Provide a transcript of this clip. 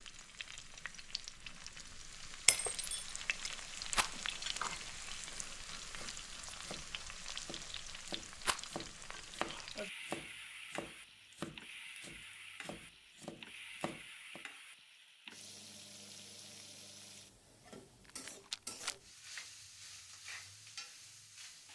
(no speech)